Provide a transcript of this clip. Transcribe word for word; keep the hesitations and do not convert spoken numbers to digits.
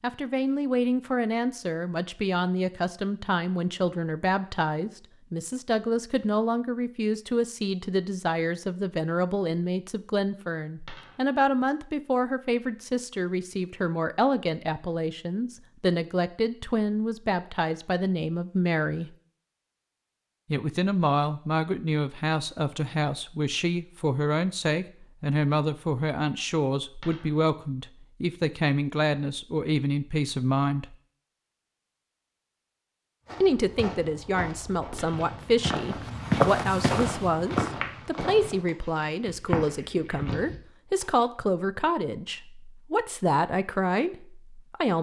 After vainly waiting for an answer, much beyond the accustomed time when children are baptized, Missus Douglas could no longer refuse to accede to the desires of the venerable inmates of Glenfern, and about a month before her favored sister received her more elegant appellations, the neglected twin was baptized by the name of Mary. Yet within a mile Margaret knew of house after house where she, for her own sake, and her mother for her Aunt Shaw's, would be welcomed, if they came in gladness or even in peace of mind. Beginning to think that his yarn smelt somewhat fishy, what house this was? The place, he replied, as cool as a cucumber, is called Clover Cottage. What's that? I cried. I